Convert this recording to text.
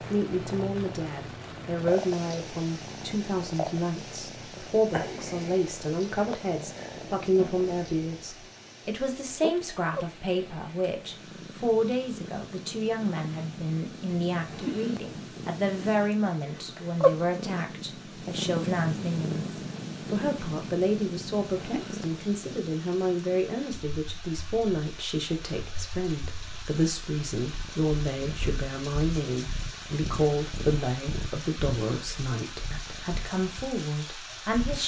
neatly to mourn the dead, their road lie upon 2,000 knights, hauberks unlaced and uncovered heads plucking upon their beards. It was the same scrap of paper which, 4 days ago, the two young men had been in the act of reading, at the very moment when they were attacked by Chauvelin's minions. For her part, the lady was sore perplexed and considered in her mind very earnestly which of these 4 knights she should take as friend. For this reason, your lay should bear my name, and be called the Lay of the Dolorous Knight. Had come forward, and his